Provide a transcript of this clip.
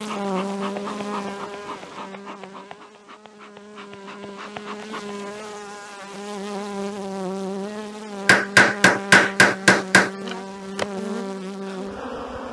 (no speech)